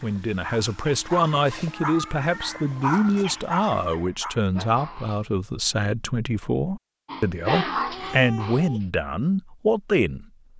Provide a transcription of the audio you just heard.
When dinner has oppressed one, I think it is perhaps the gloomiest hour which turns up out of the sad 24, said the other. And when done, what then?